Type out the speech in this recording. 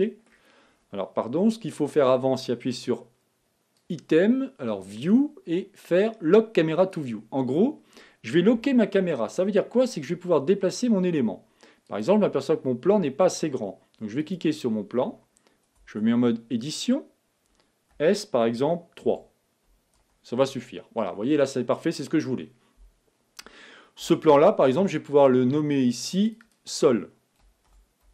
Alors pardon, ce qu'il faut faire avant, c'est appuyer sur Item, alors View, et faire Lock Camera to View. En gros, je vais locker ma caméra. Ça veut dire quoi? C'est que je vais pouvoir déplacer mon élément. Par exemple, je m'aperçois que mon plan n'est pas assez grand. Donc je vais cliquer sur mon plan. Je le mets en mode édition. S, par exemple, 3. Ça va suffire. Voilà, vous voyez, là, c'est parfait, c'est ce que je voulais. Ce plan-là, par exemple, je vais pouvoir le nommer ici Sol.